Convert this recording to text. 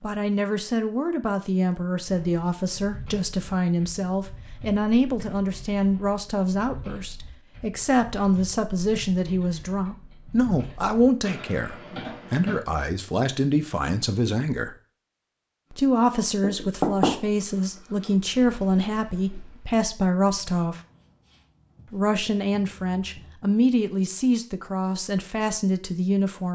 "But I never said a word about the Emperor," said the officer, justifying himself, and unable to understand Rostóv's outburst, except on the supposition that he was drunk. "No, I won't take care," and her eyes flashed in defiance of his anger. Two officers with flushed faces, looking cheerful and happy, passed by Rostóv. Russian and French immediately seized the cross and fastened it to the uniform.